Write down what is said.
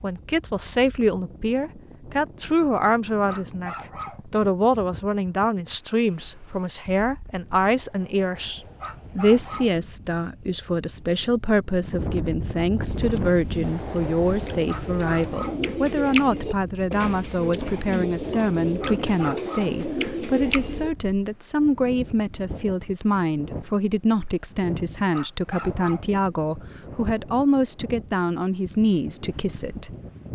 When Kit was safely on the pier, Kat threw her arms around his neck, though the water was running down in streams from his hair and eyes and ears. This fiesta is for the special purpose of giving thanks to the Virgin for your safe arrival. Whether or not Padre Damaso was preparing a sermon, we cannot say, but it is certain that some grave matter filled his mind, for he did not extend his hand to Capitan Tiago, who had almost to get down on his knees to kiss it.